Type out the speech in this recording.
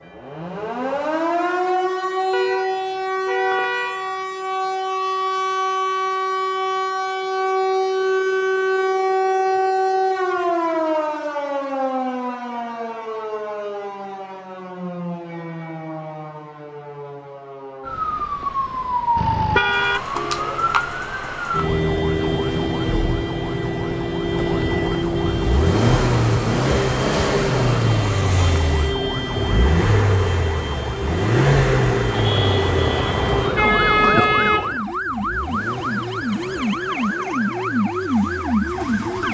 (no speech)